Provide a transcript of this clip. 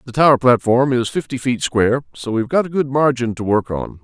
The tower platform is 50 feet square, so we've got a good margin to work on.